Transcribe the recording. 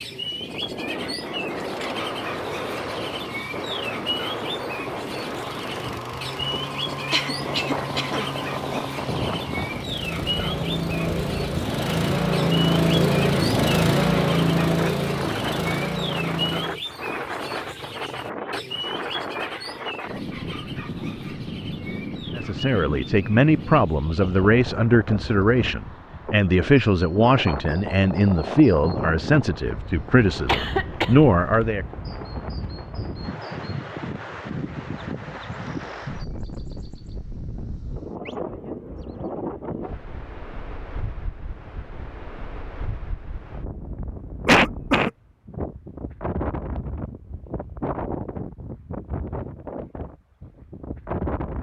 Necessarily take many problems of the race under consideration, and the officials at Washington and in the field are sensitive to criticism, nor are they...